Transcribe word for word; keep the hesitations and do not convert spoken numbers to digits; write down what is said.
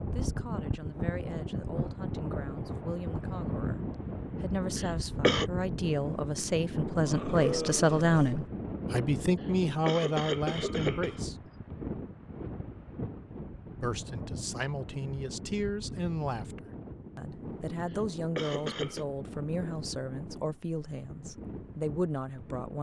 This cottage on the very edge of the old hunting grounds of William the Conqueror had never satisfied her ideal of a safe and pleasant place to settle down in. I bethink me how at our last embrace burst into simultaneous tears and laughter. That had those young girls been sold for mere house servants or field hands, they would not have brought one